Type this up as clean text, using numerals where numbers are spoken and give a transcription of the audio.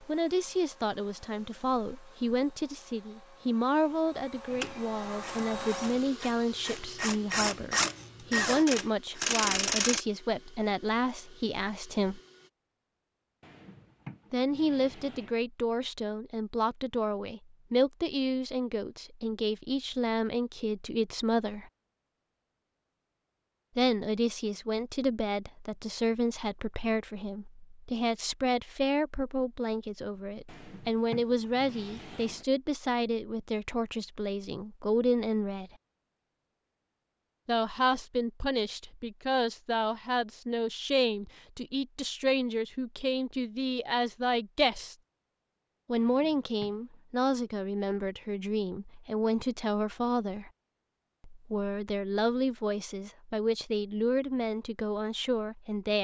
When Odysseus thought it was time to follow, he went to the city. He marveled at the great walls and at the many gallant ships in the harbor. He wondered much why Odysseus wept, and at last he asked him. Then he lifted the great door stone and blocked the doorway, milked the ewes and goats, and gave each lamb and kid to its mother. Then Odysseus went to the bed that the servants had prepared for him. They had spread fair purple blankets over it, and when it was ready they stood beside it with their torches blazing, golden and red. "Thou hast been punished because thou hadst no shame to eat the strangers who came to thee as thy guests." When morning came, Nausicaa remembered her dream and went to tell her father. Were their lovely voices by which they lured men to go on shore, and there